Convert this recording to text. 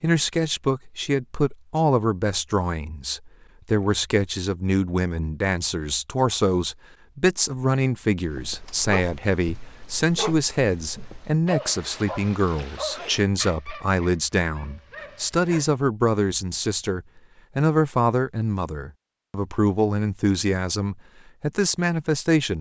In her sketchbook she had put all of her best drawings. There were sketches of nude women, dancers, torsos, bits of running figures, sad, heavy, sensuous heads and necks of sleeping girls, chins up, eyelids down, studies of her brothers and sister, and of her father and mother, of approval and enthusiasm at this manifestation